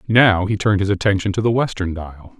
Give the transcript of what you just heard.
Now he turned his attention to the western dial.